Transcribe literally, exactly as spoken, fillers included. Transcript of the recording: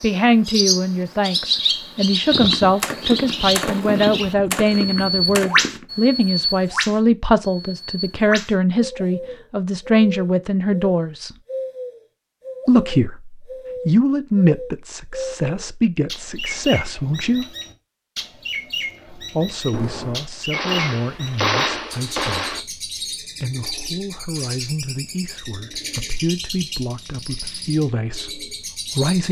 be hanged to you and your thanks. And he shook himself, took his pipe, and went out without deigning another word, leaving his wife sorely puzzled as to the character and history of the stranger within her doors. Look here, you'll admit that success begets success, won't you? Also, we saw several more immense icebergs, and the whole horizon to the eastward appeared to be blocked up with field ice, rising